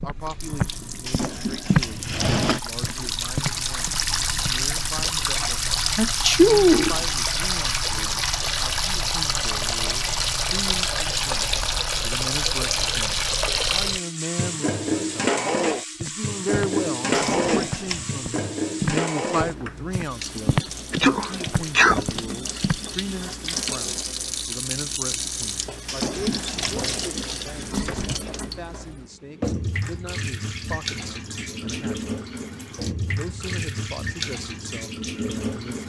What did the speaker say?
Our population is made of great village, largely of mining and near fine development. Achoo! Is doing very well. Great things from him. Man will fight with 3-ounce gloves. 3 minutes to the ground with a minute's rest between. By the age of 4 fastened the snake could not be pocket knife and a hatchet. No sooner had the fox adjusted itself